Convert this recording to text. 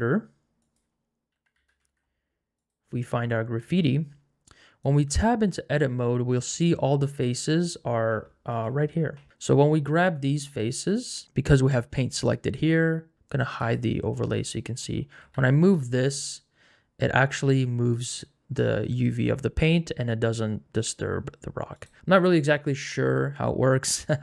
If we find our graffiti, when we tab into edit mode, we'll see all the faces are right here. So when we grab these faces, because we have paint selected here, I'm gonna hide the overlay so you can see. When I move this, it actually moves the UV of the paint and it doesn't disturb the rock. I'm not really exactly sure how it works.